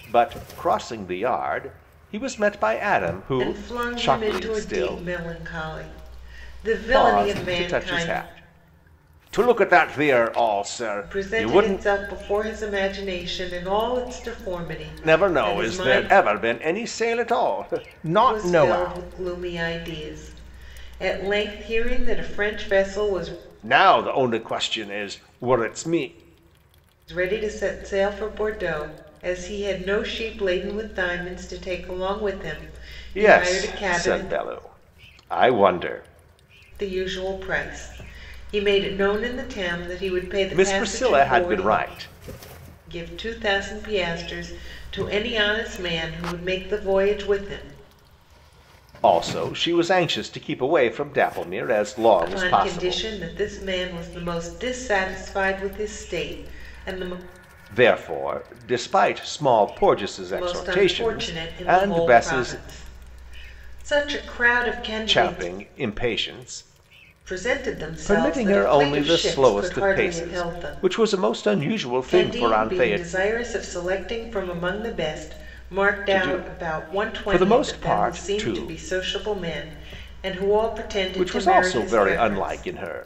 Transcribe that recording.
But, crossing the yard, he was met by Adam, who, and flung him into a deep melancholy. The villainy of mankind. To touch his hat. To look at that there, all, sir, presented itself before his imagination in all its deformity. Never know is there ever been any sail at all. Not Noah. Filled with gloomy ideas. At length, hearing that a French vessel was now the only question is, were it's me? Ready to set sail for Bordeaux, as he had no sheep laden with diamonds to take along with him. He hired a cabin, said Bellew. I wonder. The usual price. He made it known in the town that he would pay the Miss Priscilla had been right. Give 2,000 piastres to any honest man who would make the voyage with him. Also, she was anxious to keep away from Dapplemere as long as possible. On condition that this man was the most dissatisfied with his state, and therefore, despite Small Porges' exhortations and Bess's such a crowd of candidates champing impatience, presented themselves, permitting her only the slowest of paces, which was a most unusual thing for Anthea. Desirous of selecting from among the best, marked out about 120 for the most part, seemed to be sociable men, and who all pretended which was also very unlike in her.